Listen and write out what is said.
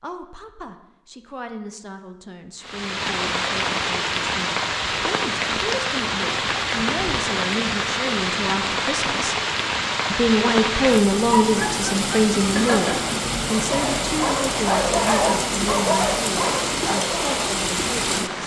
"Oh, Papa!" she cried in a startled tone, springing forward and taking hold of his hand. "Please don't look. You know you said I needn't show you until after Christmas." Being away playing the long visit to some friends in the north, and so the two little girls were helpless to live in the field.